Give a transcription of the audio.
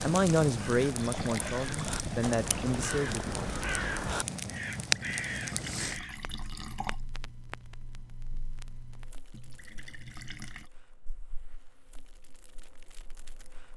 Am I not as brave and much more intelligent than that imbecile?